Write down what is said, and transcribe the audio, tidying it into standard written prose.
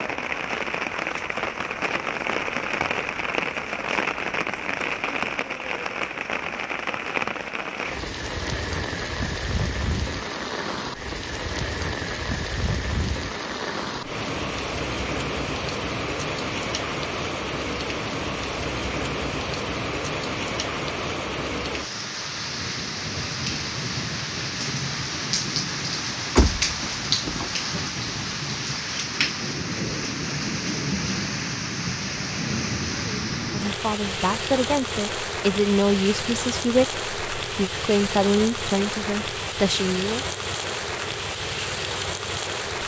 But her father's back set against it. Is it no use, Mrs. Hewett?" he exclaimed suddenly, turning to her. "Does she mean it?"